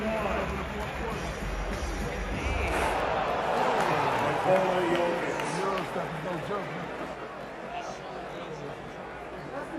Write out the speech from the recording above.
(no speech)